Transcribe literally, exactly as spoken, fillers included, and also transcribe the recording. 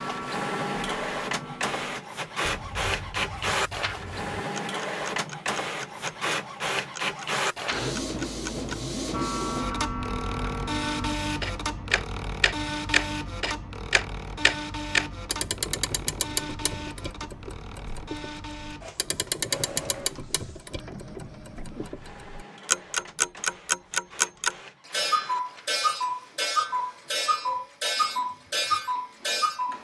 (no speech)